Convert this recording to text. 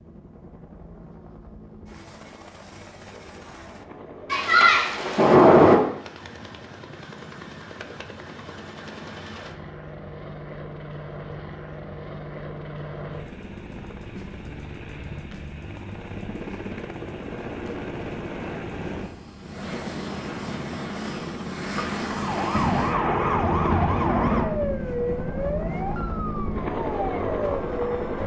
(no speech)